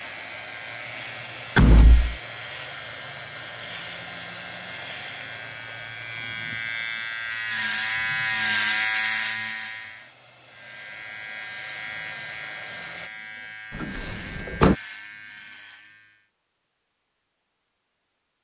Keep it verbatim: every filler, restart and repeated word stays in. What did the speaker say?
(no speech)